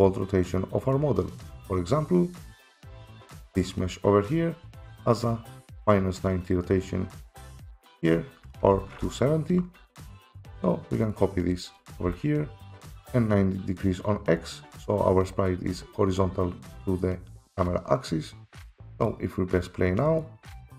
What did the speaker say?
default rotation of our model. For example, this mesh over here has a -90 rotation here, or 270. So we can copy this over here and 90 degrees on X, so our sprite is horizontal to the camera axis. So if we press play now,